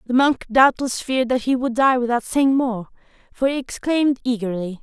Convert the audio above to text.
The monk doubtless feared that he would die without saying more, for he exclaimed eagerly,